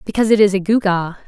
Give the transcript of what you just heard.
because it is a Guga.